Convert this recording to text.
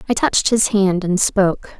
I touched his hand and spoke.